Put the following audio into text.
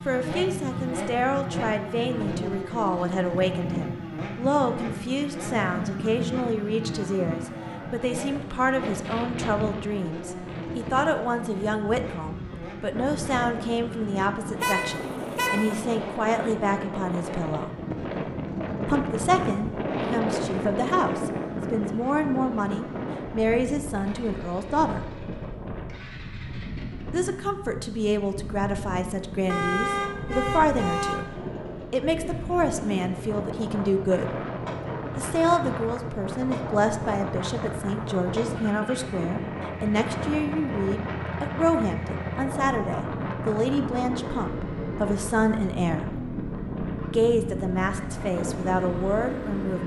For a few seconds, Daryl tried vainly to recall what had awakened him. Low, confused sounds occasionally reached his ears, but they seemed part of his own troubled dreams. He thought at once of young Whitcomb, but no sound came from the opposite section, and he sank quietly back upon his pillow. Punk II becomes chief of the house, spends more and more money, marries his son to an earl's daughter. It is a comfort to be able to gratify such grandees with a farthing or two. It makes the poorest man feel that he can do good. The sale of the girl's person is blessed by a bishop at St. George's, Hanover Square, and next year you read, at Roehampton, on Saturday, the Lady Blanche Pump, of a son and heir. Gazed at the masked face without a word or movement.